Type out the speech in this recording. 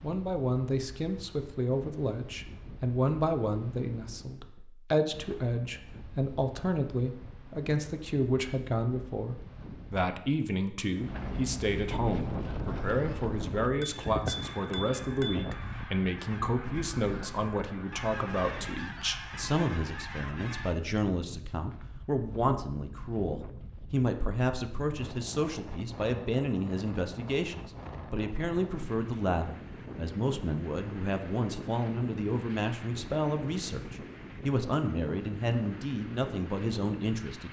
One by one they skimmed swiftly over the ledge, and one by one they nestled, edge to edge, and alternately, against the cube which had gone before. That evening, too, he stayed at home, preparing for his various classes for the rest of the week and making copious notes on what he would talk about to each. Some of his experiments, by the journalist's account, were wantonly cruel. He might perhaps have purchased his social peace by abandoning his investigations, but he apparently preferred the latter, as most men would who have once fallen under the overmastering spell of research. He was unmarried and had indeed nothing but his own interest to